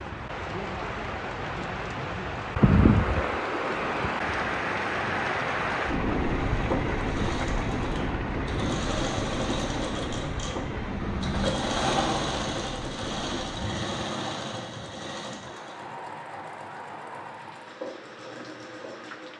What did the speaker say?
(no speech)